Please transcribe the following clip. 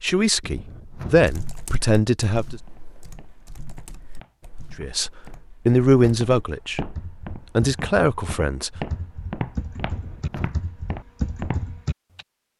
Shuisky then pretended to have Demetrius in the ruins of Uglitch, and his clerical friends